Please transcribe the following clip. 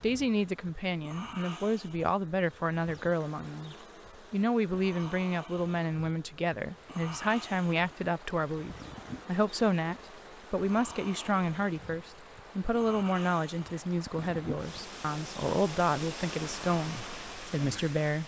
Daisy needs a companion, and the boys would be all the better for another girl among them. You know we believe in bringing up little men and women together, and it is high time we acted up to our belief. I hope so, Nat. But we must get you strong and hearty first, and put a little more knowledge into this musical head of yours, Hans, or old Dod will think it is stone," said Mr. Bear.